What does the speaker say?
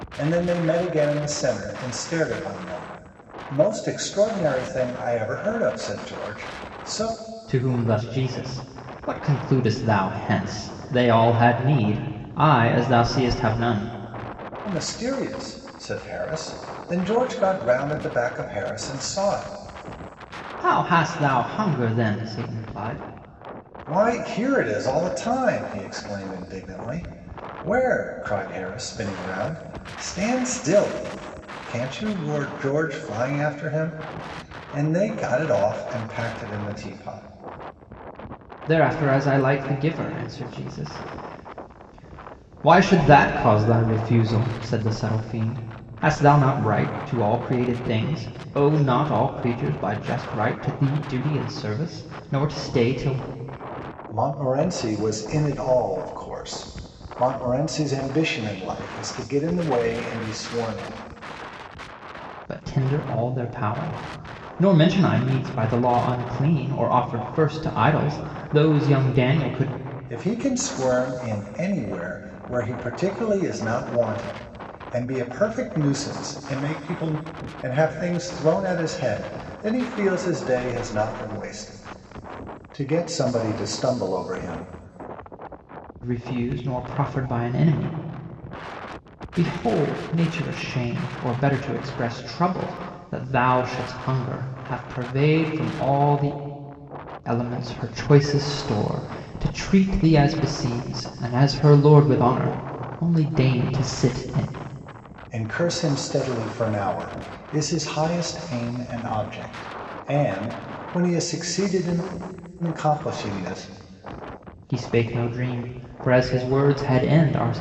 and then they met again in the center and stared at one another. "Most extraordinary thing I ever heard of," said George. "So..." To whom thus Jesus, "What concludest thou hence? They all had need. I, as thou seest, have none." "Mysterious," said Harris. Then George got round at the back of Harris and saw it. "How hast thou hunger then?" Satan replied. "Why, here it is all the time," he exclaimed indignantly. "Where?" cried Harris, spinning round. "Stand still! Can't you?" roared George, flying after him. And they got it off and packed it in the teapot. "Thereafter as I like the giver," answered Jesus. "Why should that cause thy refusal?" said the subtle fiend. "Hast thou not right to all created things? Owe not all creatures by just right to thee duty and service, nor to stay till..." Montmorency was in it all, of course. Montmorency's ambition in life is to get in the way and be sworn in. "But tender all their power. Nor mention I meats by the law unclean, or offered first to idols. Those young Daniel could..." If he can squirm in anywhere where he particularly is not wanted, and be a perfect nuisance, and make people and have things thrown at his head, then he feels his day has not been wasted. To get somebody to stumble over him. "Refused nor proffered by an enemy. Behold, nature ashamed, or better to express trouble, that thou shouldst hunger, hath purveyed from all the elements her choicest store, to treat thee as beseems, and as her lord with honor, only deign to sit in." And curse him steadily for an hour is his highest aim and object. And when he has succeeded in accomplishing this, he spake no dream, for as his words had end are